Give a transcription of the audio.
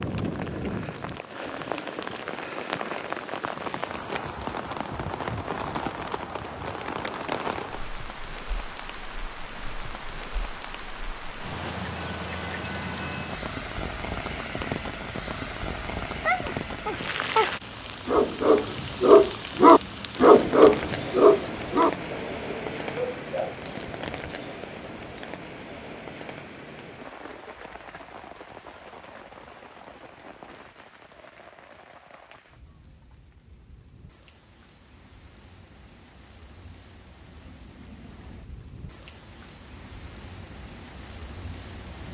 (no speech)